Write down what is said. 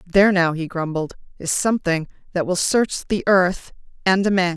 There now, he grumbled, is something that will search the earth and a man.